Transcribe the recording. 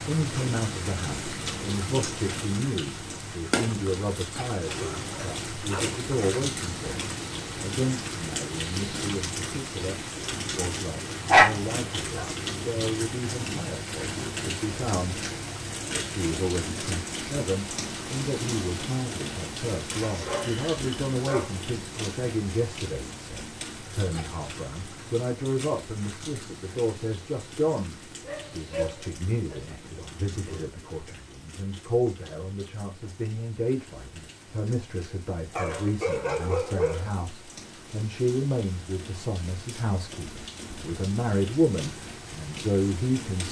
When he came out of the house, in the Voskhod he knew he was into a rubber tyre around the car. He was at the door waiting for him. Against Mary and Missy in particular was locked. More likely that the girl with even higher qualities could be found, but she was already 27, and that he would hardly have first love. She'd hardly gone away from Kingscourt Eggins yesterday, he said, turning half round, when I drove up and the Swiss at the door says, just gone. His Voskhod knew the Nekhludoff visited at the Court Eggins and called there on the chance of being engaged by him. Her mistress had died quite recently in this very house, and she remained with the son as his housekeeper, with a married woman, and though he